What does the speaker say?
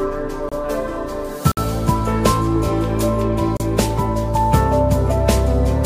(no speech)